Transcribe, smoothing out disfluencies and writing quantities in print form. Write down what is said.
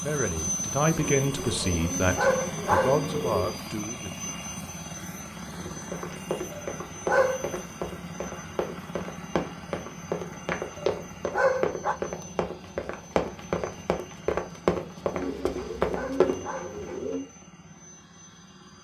Verily did I begin to perceive that the gods of earth do with